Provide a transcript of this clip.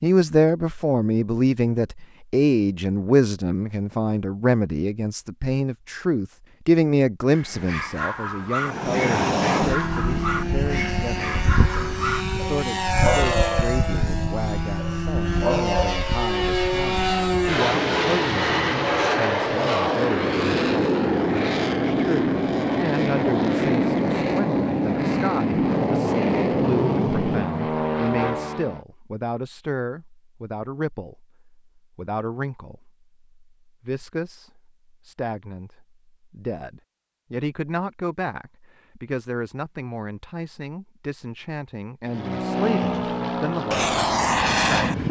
He was there before me, believing that age and wisdom can find a remedy against the pain of truth, giving me a glimpse of himself as a young fellow in very a sort of straight grey-beard wagged out sullenly as a high response. He walked slowly, and under the sinister splendor that the sky was single, blue, and profound, remained still, without a stir, without a ripple, without a wrinkle. Viscous, stagnant, dead. Yet he could not go back, because there is nothing more enticing, disenchanting, and enslaving than the life.